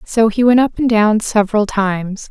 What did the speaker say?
So he went up and down several times.